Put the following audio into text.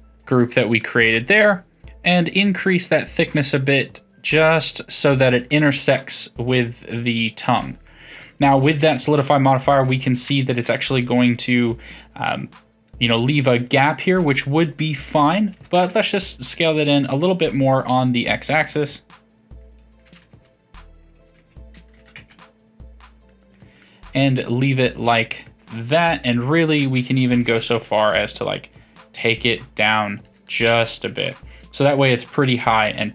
group that we created there and increase that thickness a bit just so that it intersects with the tongue. Now with that solidify modifier, we can see that it's actually going to leave a gap here, which would be fine, but let's just scale that in a little bit more on the x-axis. And leave it like that. And really we can even go so far as to like take it down just a bit. So that way it's pretty high and